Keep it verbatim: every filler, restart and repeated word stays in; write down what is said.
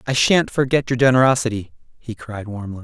"I shan't forget your generosity," he cried warmly.